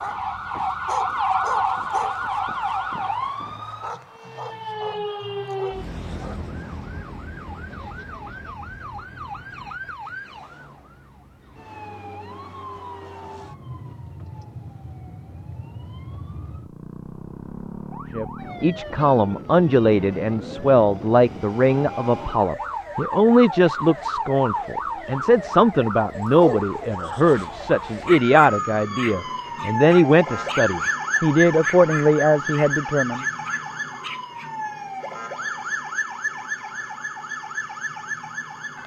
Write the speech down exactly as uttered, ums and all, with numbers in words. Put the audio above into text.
Each column undulated and swelled like the ring of a polyp. He only just looked scornful, and said something about nobody ever heard of such an idiotic idea, and then he went to study. He did accordingly as he had determined.